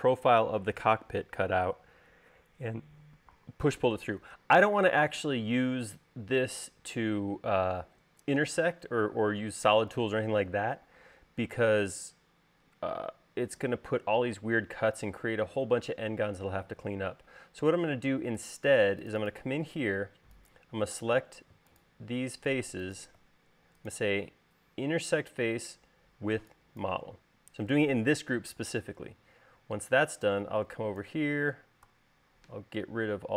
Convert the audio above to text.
profile of the cockpit cut out and push-pulled it through. I don't want to actually use this to intersect or use solid tools or anything like that, because it's going to put all these weird cuts and create a whole bunch of n-gons that I'll have to clean up. So what I'm going to do instead is I'm going to come in here, I'm going to select these faces, I'm going to say intersect face with model. So I'm doing it in this group specifically. Once that's done, I'll come over here, I'll get rid of all